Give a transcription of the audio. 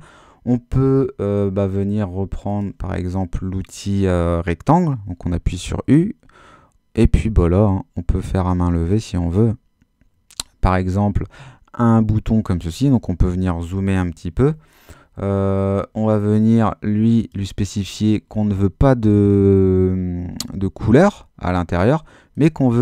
On peut venir reprendre par exemple l'outil rectangle, donc on appuie sur U, et puis voilà, hein, on peut faire à main levée si on veut. Par exemple, un bouton comme ceci, donc on peut venir zoomer un petit peu. On va venir lui spécifier qu'on ne veut pas de couleur à l'intérieur, mais qu'on veut